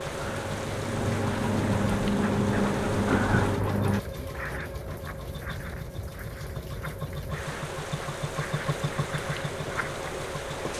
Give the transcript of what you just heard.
(no speech)